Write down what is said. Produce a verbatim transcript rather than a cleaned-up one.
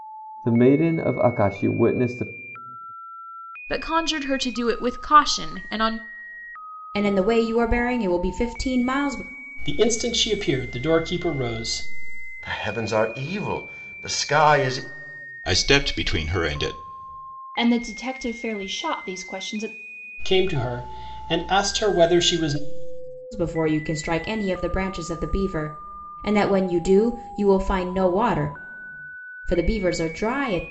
The maiden of Akashi witnessed the but conjured her to do it with caution, and on and in the way you are bearing it will be fifteen miles. The instant she appeared, the doorkeeper rose. The heavens are evil. The sky is... I stepped between her and it. And the detective fairly shot these questions at... came to her and asked her whether she was... before you can strike any of the branches of the beaver, and that when you do, you will find no water, for the beavers are dry at...